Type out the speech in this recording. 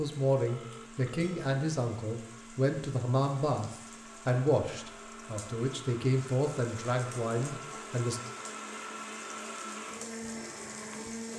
This morning, the king and his uncle went to the hammam bath and washed, after which they came forth and drank wine and